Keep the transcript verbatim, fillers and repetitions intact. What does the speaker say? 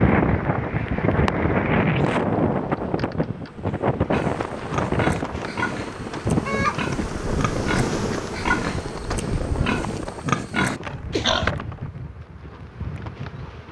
(no speech)